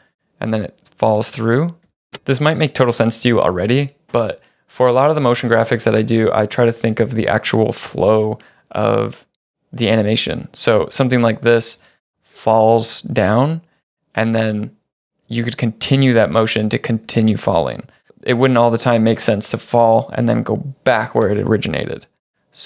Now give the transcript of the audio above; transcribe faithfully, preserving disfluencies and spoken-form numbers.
and then it falls through. This might make total sense to you already, but for a lot of the motion graphics that I do, I try to think of the actual flow of the animation. So something like this falls down, and then you could continue that motion to continue falling. It wouldn't all the time make sense to fall and then go back where it originated.